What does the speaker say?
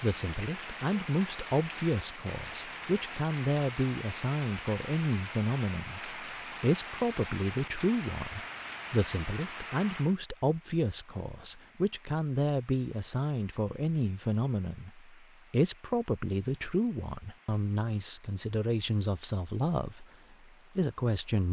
The simplest and most obvious cause, which can there be assigned for any phenomenon, is probably the true one. The simplest and most obvious cause, which can there be assigned for any phenomenon, is probably the true one. Some nice considerations of self-love is a question